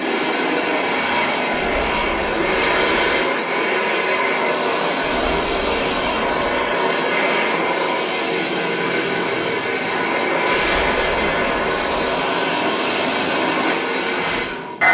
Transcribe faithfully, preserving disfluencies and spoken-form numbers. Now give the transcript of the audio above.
(no speech)